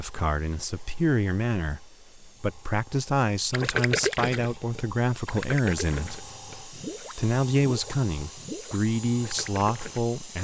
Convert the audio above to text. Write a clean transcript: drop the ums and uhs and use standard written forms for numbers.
card in a superior manner, but practiced eyes sometimes spied out orthographical errors in it. Thénardier was cunning, greedy, slothful,